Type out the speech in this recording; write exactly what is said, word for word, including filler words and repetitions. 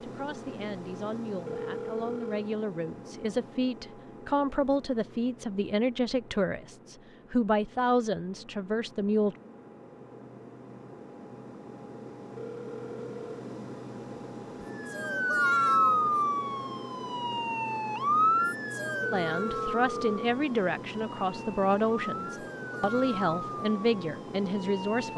To cross the Andes on muleback along the regular routes is a feat comparable to the feats of the energetic tourists who by thousands traverse the mule land thrust in every direction across the broad oceans. Bodily health and vigor and his resourcefulness